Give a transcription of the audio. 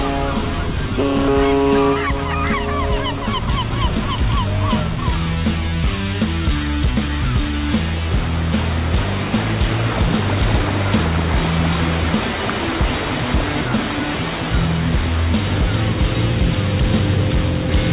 (no speech)